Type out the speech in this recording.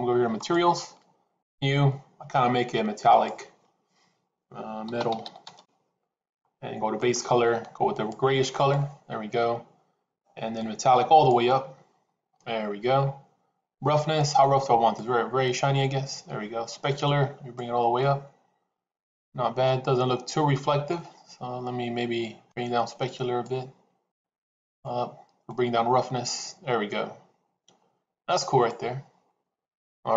We'll go here to materials, new. I kind of make it metallic metal, and go to base color, go with the grayish color. There we go. And then metallic all the way up. There we go. Roughness, how rough do I want this? Very shiny, I guess. There we go. Specular, let me bring it all the way up. Not bad. Doesn't look too reflective. So let me maybe bring down specular a bit. Bring down roughness. There we go. That's cool right there.